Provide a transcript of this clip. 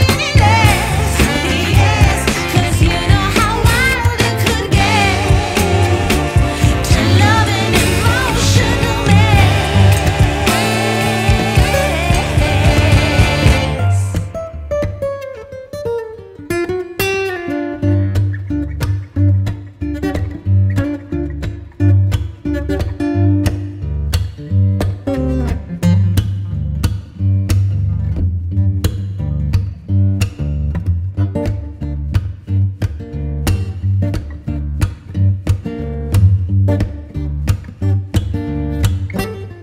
(no speech)